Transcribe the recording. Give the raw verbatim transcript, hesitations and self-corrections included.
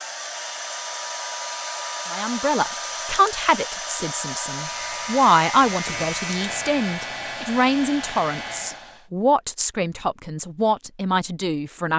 My umbrella. Can't have it, said Simpson. Why, I want to go to the East End. It rains in torrents. What, screamed Hopkins, what am I to do for an